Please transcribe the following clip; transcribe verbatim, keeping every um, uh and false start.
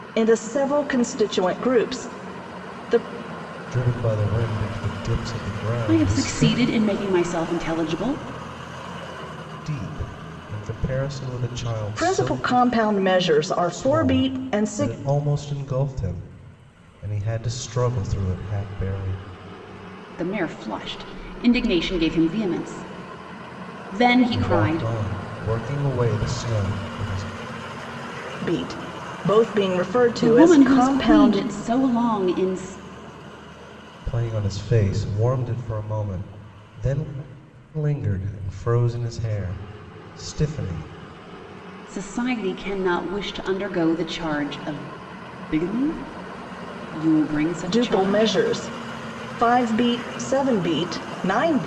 into several constituent groups. The driven by the wind into the dips of the ground. I have succeeded in making myself intelligible. Deep in comparison with a child's principal compound measures are four beat and six. It almost engulfed him, and he had to struggle through it half-buried. The mayor flushed. Indignation gave him vehemence. Then he, he cried, on, working away the snow with his beat, both being referred to the as woman compound. It so long in playing on his face, warmed it for a moment, then lingered and froze in his hair, stiffening. Society cannot wish to undergo the charge of bigamy. You will bring such duple charge? Measures. Five beat, seven beat, nine.